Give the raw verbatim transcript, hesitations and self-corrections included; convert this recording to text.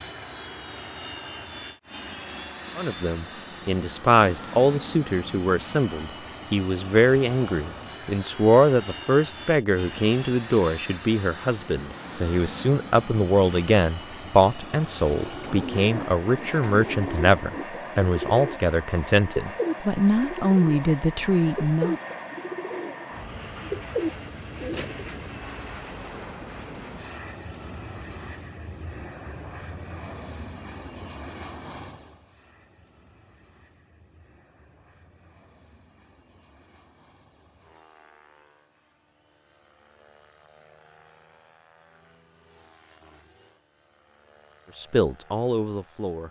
One of them, and despised all the suitors who were assembled, he was very angry, and swore that the first beggar who came to the door should be her husband. So he was soon up in the world again, bought and sold, became a richer merchant than ever, and was altogether contented. But not only did the tree not spilled all over the floor,